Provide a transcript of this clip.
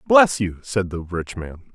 "Bless you," said the rich man.